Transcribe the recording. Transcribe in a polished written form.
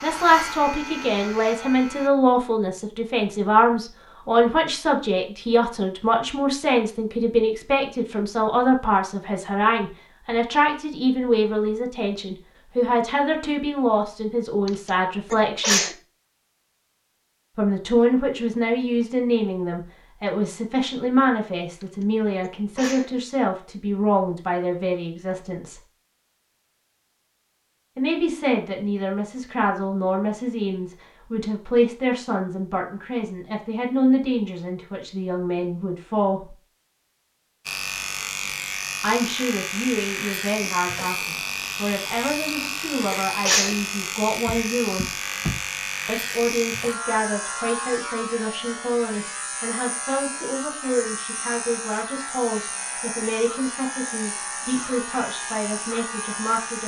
This last topic again led him into the lawfulness of defensive arms, on which subject he uttered much more sense than could have been expected from some other parts of his harangue, and attracted even Waverley's attention, who had hitherto been lost in his own sad reflection. From the tone which was now used in naming them, it was sufficiently manifest that Amelia considered herself to be wronged by their very existence. It may be said that neither Mrs. Cradle nor Mrs. Ames would have placed their sons in Burton Crescent if they had known the dangers into which the young men would fall. I'm sure if you ain't, you're very hard-hearted, for if ever there was a true lover, I believe you've got one of your own. This audience is gathered quite outside the Russian colony, and has filled to overflowing Chicago's largest halls with American citizens deeply touched by this message of martyrdom.